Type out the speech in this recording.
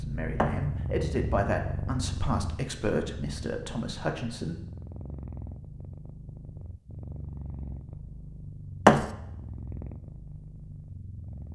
Merry Lamb, edited by that unsurpassed expert, Mr. Thomas Hutchinson.